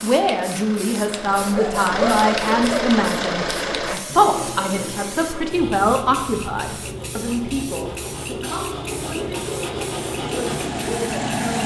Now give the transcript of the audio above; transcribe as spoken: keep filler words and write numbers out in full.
Where Julie has found the time, I can't imagine. I thought I had kept her pretty well occupied. Other people.